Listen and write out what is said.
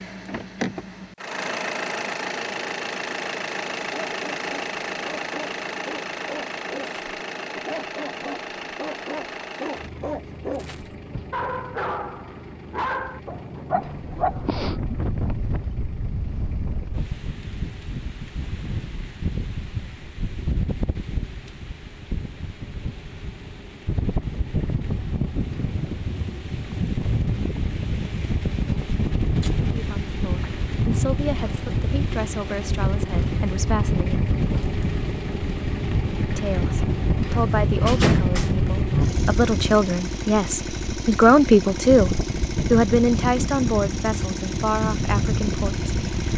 Sylvia had slipped the pink dress over Estralla's head and was fastening it. Tales, told by the older colored people, of little children, yes, and grown people too, who had been enticed on board vessels in far-off African ports